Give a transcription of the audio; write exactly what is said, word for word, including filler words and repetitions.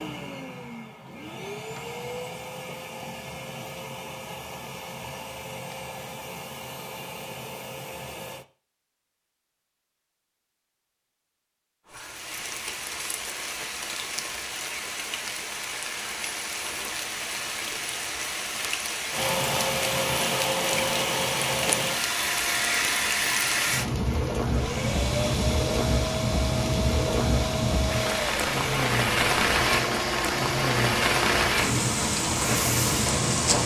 (no speech)